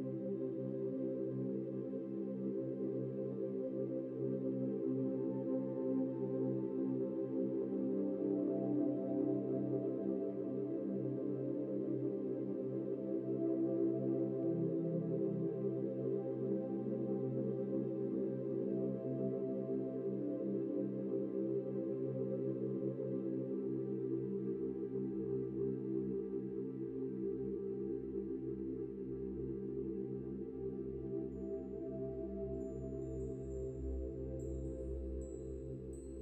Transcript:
(no speech)